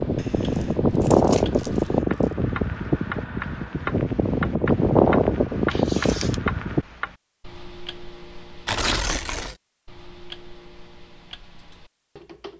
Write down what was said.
(no speech)